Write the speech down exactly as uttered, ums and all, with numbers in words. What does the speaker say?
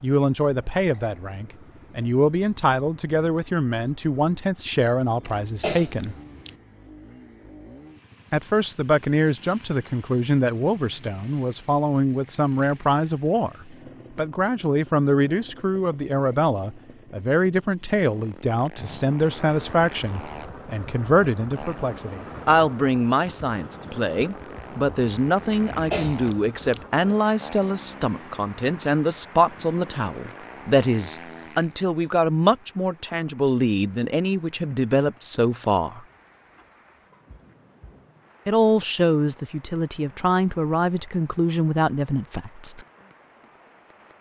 You will enjoy the pay of that rank, and you will be entitled, together with your men, to one-tenth share in all prizes taken." At first the buccaneers jumped to the conclusion that Wolverstone was following with some rare prize of war, but gradually from the reduced crew of the Arabella a very different tale leaked out to stem their satisfaction and convert it into perplexity. "I'll bring my science to play, but there's nothing I can do except analyze Stella's stomach contents and the spots on the towel. That is, until we've got a much more tangible lead than any which have developed so far." It all shows the futility of trying to arrive at a conclusion without definite facts.